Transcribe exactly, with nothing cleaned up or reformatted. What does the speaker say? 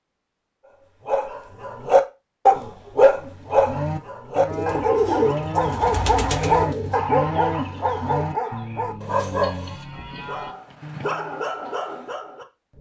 (no speech)